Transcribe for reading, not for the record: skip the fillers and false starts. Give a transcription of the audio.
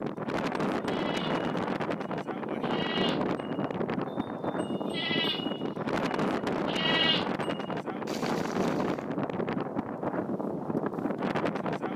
(no speech)